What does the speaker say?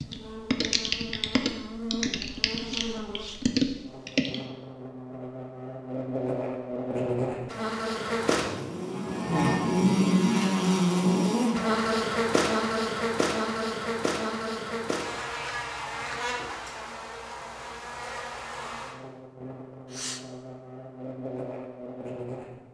(no speech)